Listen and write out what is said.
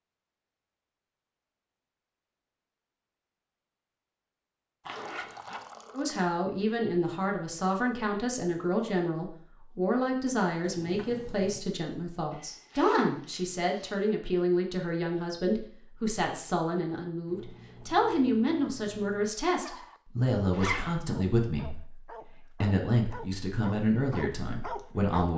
Shows how, even in the heart of a sovereign countess and a girl general, warlike desires may give place to gentler thoughts. "Don," she said, turning appealingly to her young husband, who sat sullen and unmoved, "tell him you meant no such murderous test." Layelah was constantly with me, and at length used to come at an earlier time, when Amjad